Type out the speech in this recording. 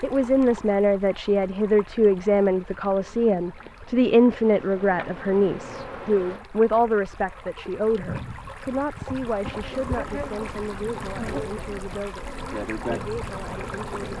It was in this manner that she had hitherto examined the Colosseum, to the infinite regret of her niece, who, with all the respect that she owed her, could not see why she should not descend from the vehicle and enter the building.